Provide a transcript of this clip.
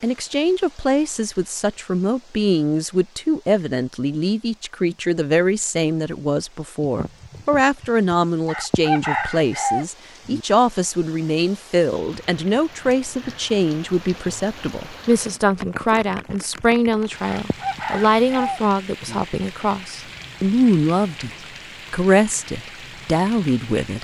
An exchange of places with such remote beings would too evidently leave each creature the very same that it was before. For after a nominal exchange of places, each office would remain filled, and no trace of a change would be perceptible. Mrs. Duncan cried out and sprang down the trail, alighting on a frog that was hopping across. The moon loved it, caressed it, dallied with it,